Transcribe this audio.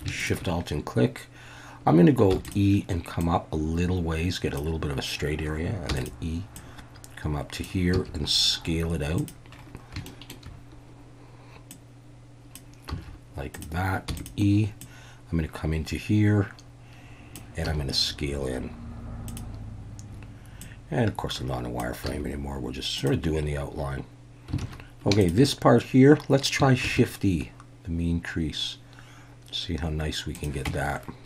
Shift Alt and click. I'm going to go E and come up a little ways, get a little bit of a straight area, and then E, come up to here and scale it out like that. E, I'm going to come into here and I'm going to scale in. And of course I'm not in a wireframe anymore, we're just sort of doing the outline. Okay, this part here, let's try Shift E, the mean crease. See how nice we can get that.